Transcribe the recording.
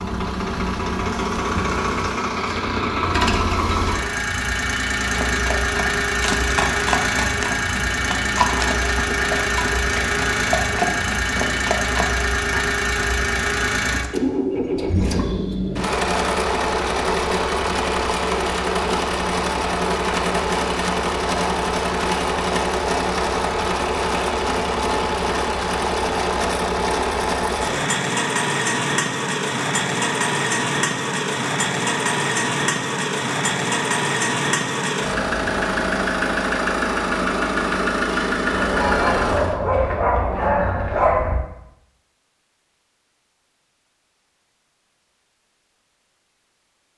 (no speech)